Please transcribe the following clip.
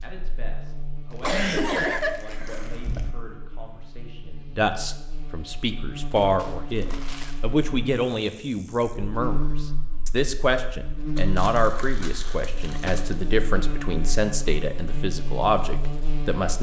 At its best, poetics is like what may be heard in conversation in the dusk from speakers far or hid, of which we get only a few broken murmurs. It's this question, and not our previous question as to the difference between sense data and the physical object, that must